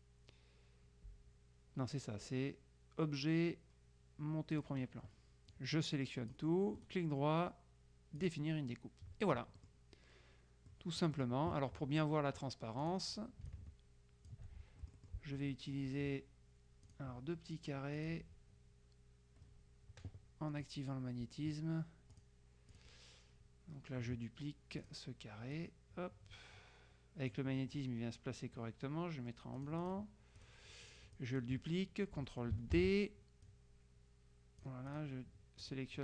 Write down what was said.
Non, c'est ça, c'est objet, monter au premier plan. Je sélectionne tout, clic droit, définir une découpe. Et voilà. Tout simplement. Alors pour bien voir la transparence, je vais utiliser deux petits carrés en activant le magnétisme. Donc là je duplique ce carré. Hop. Avec le magnétisme il vient se placer correctement. Je le mettrai en blanc. Je le duplique. CTRL D. Voilà, je sélectionne